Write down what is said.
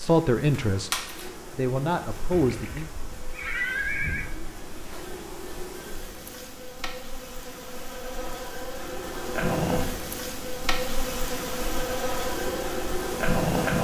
consult their interests, they will not oppose the